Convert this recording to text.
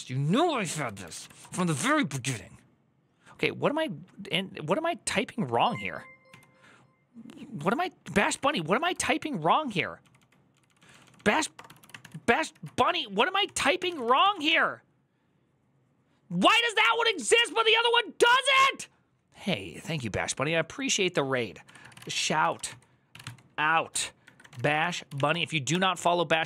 You knew I said this from the very beginning. Okay, what am I typing wrong here? Bash Bunny, what am I typing wrong here? Bash Bunny, what am I typing wrong here? Why does that one exist but the other one doesn't? Hey, thank you, Bash Bunny. I appreciate the raid. Shout out. Bash Bunny. If you do not follow Bash